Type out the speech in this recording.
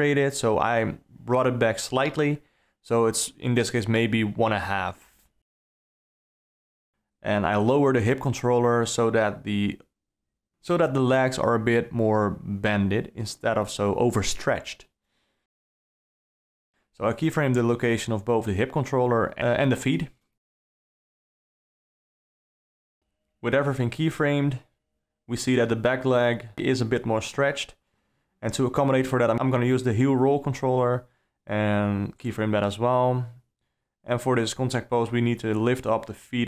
created, so I brought it back slightly. So it's, in this case, maybe 1.5. And I lower the hip controller so that the legs are a bit more bended instead of so overstretched. So I keyframe the location of both the hip controller and the feet. With everything keyframed, we see that the back leg is a bit more stretched. And to accommodate for that, I'm going to use the heel roll controller and keyframe that as well. And for this contact pose, we need to lift up the feet